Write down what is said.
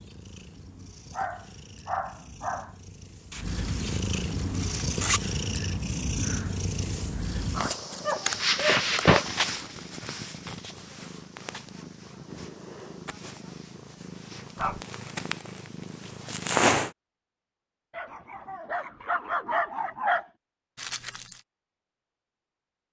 (no speech)